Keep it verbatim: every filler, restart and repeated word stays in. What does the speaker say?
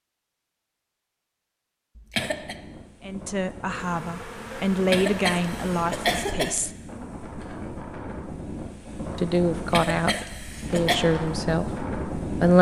Enter a harbour and lead again a lifeless peace. To do with got out, he assured himself.